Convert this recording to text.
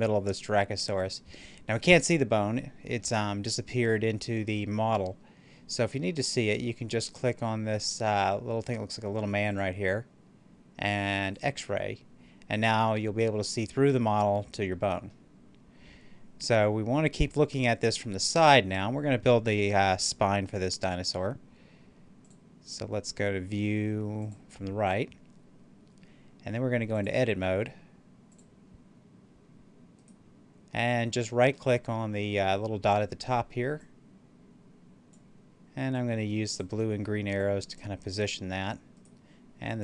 middle of this Dracosaurus. Now we can't see the bone. It's disappeared into the model. So if you need to see it, you can just click on this little thing that looks like a little man right here, and X-ray, and now you'll be able to see through the model to your bone. So we want to keep looking at this from the side now. We're going to build the spine for this dinosaur. So let's go to view from the right, and then we're going to go into edit mode and just right click on the little dot at the top here, and I'm going to use the blue and green arrows to kind of position that.